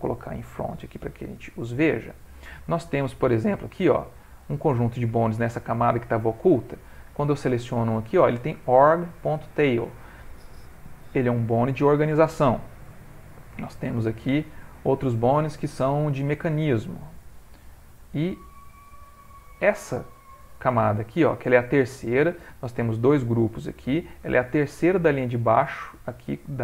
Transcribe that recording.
colocar em front aqui para que a gente os veja. Nós temos, por exemplo, aqui ó, um conjunto de bondes nessa camada que estava oculta. Quando eu seleciono aqui, ó, ele tem org.tail. Ele é um bond de organização. Nós temos aqui outros bondes que são de mecanismo. E essa camada aqui, ó, que ela é a terceira, nós temos dois grupos aqui, ela é a terceira da linha de baixo aqui